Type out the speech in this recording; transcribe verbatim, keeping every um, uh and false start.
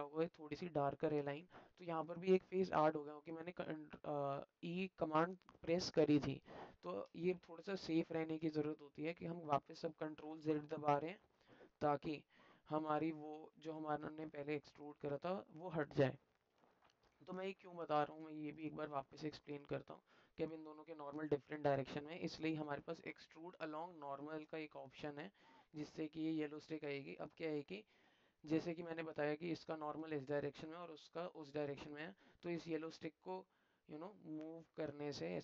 हुआ है थोड़ी सी डार्कर है लाइन, तो यहाँ पर भी एक फेस ऐड हो गया क्योंकि मैंने ई कमांड प्रेस करी थी। तो ये थोड़ा सा सेफ रहने की ज़रूरत होती है कि हम वापस सब कंट्रोल जेड दबा रहे हैं ताकि हमारी वो जो हमारा ने पहले एक्सट्रूड करा था वो हट जाए। तो मैं ये क्यों बता रहा हूँ, मैं ये भी एक बार वापस एक्सप्लेन करता हूँ कि अब इन दोनों के नॉर्मल डिफरेंट डायरेक्शन में, इसलिए हमारे पास एक्सट्रूड अलोंग नॉर्मल का एक ऑप्शन है जिससे कि ये येलो स्टिक आएगी। अब क्या है कि जैसे कि मैंने बताया कि इसका नॉर्मल इस डायरेक्शन में और उसका उस डायरेक्शन में है, तो इस येलो स्टिक को यू नो मूव करने से